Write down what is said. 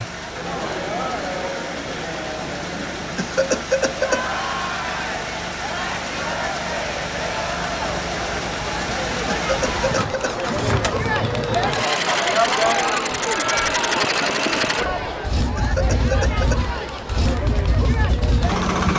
(no speech)